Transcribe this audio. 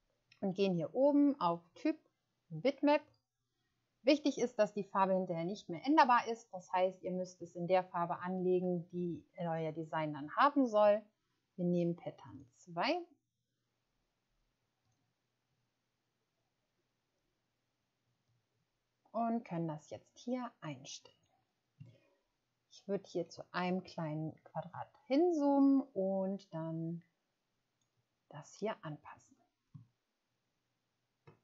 und gehen hier oben auf Typ Bitmap. Wichtig ist, dass die Farbe hinterher nicht mehr änderbar ist. Das heißt, ihr müsst es in der Farbe anlegen, die euer Design dann haben soll. Wir nehmen Pattern 2. Und können das jetzt hier einstellen. Ich würde hier zu einem kleinen Quadrat hinzoomen und dann das hier anpassen.